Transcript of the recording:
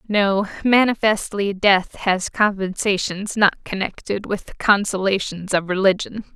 No, manifestly death has compensations not connected with consolations of religion.